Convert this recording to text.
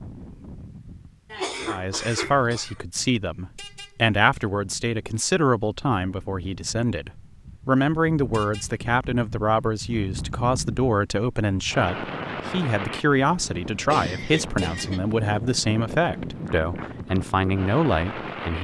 As far as he could see them, and afterwards stayed a considerable time before he descended. Remembering the words the captain of the robbers used to cause the door to open and shut, he had the curiosity to try if his pronouncing them would have the same effect. And finding no light,